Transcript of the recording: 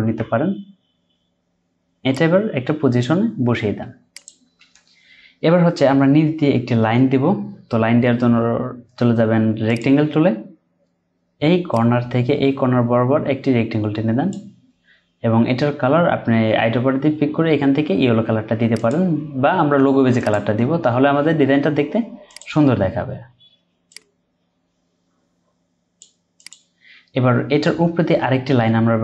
নিতে পারেন। এটা এবার একটা পজিশনে বসিয়ে দেন। এবার হচ্ছে আমরা নিচ দিয়ে একটি লাইন দেব। তো লাইন দেওয়ার জন্য চলে যাবেন রেক্টেঙ্গেল টুলে, এই কর্নার থেকে এই কর্নার বরাবর একটি রেক্টেঙ্গেল টেনে দেন এবং এটার কালার আপনি আইড্রপার দিয়ে পিক করে এখান থেকে ইয়েলো কালারটা দিতে পারেন, বা আমরা লোগো বেজে কালারটা দিব, তাহলে আমাদের ডিজাইনটা দেখতে সুন্দর দেখাবে। এবার এটার উপরে দিয়ে আরেকটি লাইন আমরা